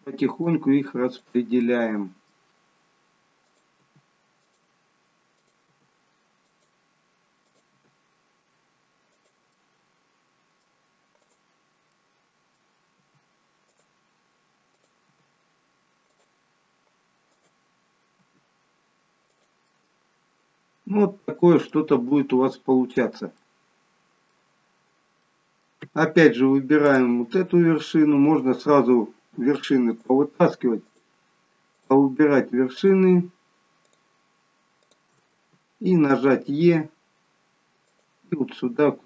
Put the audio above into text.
потихоньку их распределяем. Ну, вот такое что-то будет у вас получаться. Опять же выбираем вот эту вершину. Можно сразу вершины повытаскивать, повыбирать вершины и нажать Е. И вот сюда